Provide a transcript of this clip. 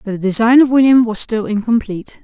but the design of William was still incomplete.